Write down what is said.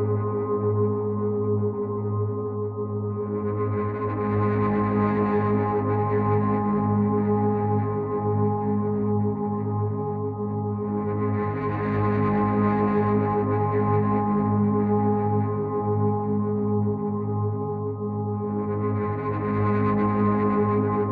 (no speech)